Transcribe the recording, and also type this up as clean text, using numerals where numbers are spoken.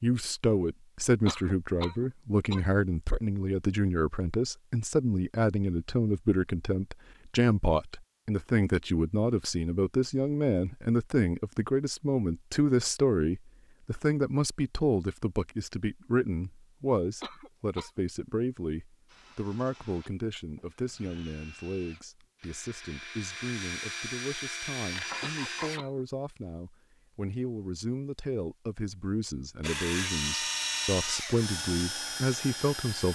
"You stow it," said Mr. Hoopdriver, looking hard and threateningly at the junior apprentice, and suddenly adding in a tone of bitter contempt, "Jampot." And the thing that you would not have seen about this young man, and the thing of the greatest moment to this story, the thing that must be told if the book is to be written, was, let us face it bravely, the remarkable condition of this young man's legs. The assistant is dreaming of the delicious time, only 4 hours off now, when he will resume the tale of his bruises and abrasions. Off splendidly, as he felt himself